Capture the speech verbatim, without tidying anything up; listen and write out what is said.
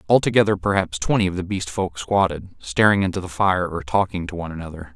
Altogether, perhaps twenty of the beast folk squatted, staring into the fire or talking to one another.